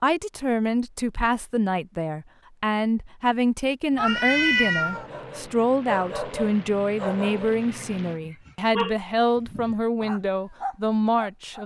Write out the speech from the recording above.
I determined to pass the night there, and, having taken an early dinner, strolled out to enjoy the neighboring scenery. I had beheld from her window the march